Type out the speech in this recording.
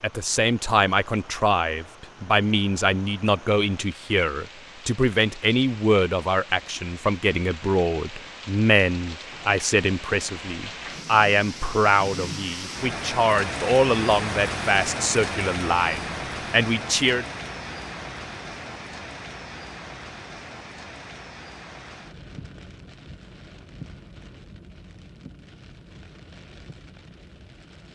At the same time, I contrived, by means I need not go into here, to prevent any word of our action from getting abroad. Men, I said impressively, I am proud of ye. We charged all along that vast circular line, and we cheered.